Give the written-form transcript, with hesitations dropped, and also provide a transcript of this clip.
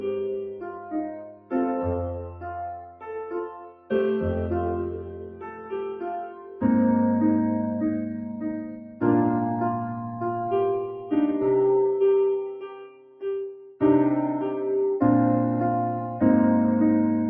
(no speech)